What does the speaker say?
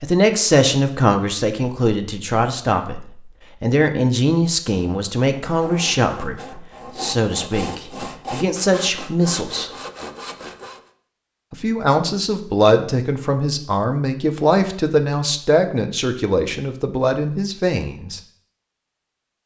At the next session of Congress they concluded to try to stop it, and their ingenious scheme was to make Congress shot-proof, so to speak, against such missiles. A few ounces of blood taken from his arm may give life to the now stagnant circulation of the blood in his veins.